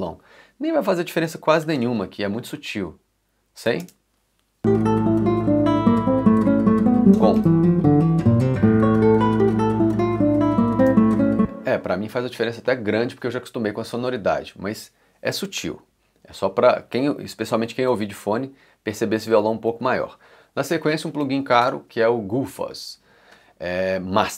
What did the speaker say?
Bom, nem vai fazer diferença quase nenhuma aqui, é muito sutil. Sei? Com. Pra mim faz a diferença até grande porque eu já acostumei com a sonoridade, mas é sutil. É só para especialmente quem ouvir de fone, perceber esse violão um pouco maior. Na sequência, um plugin caro que é o Gullfoss Master.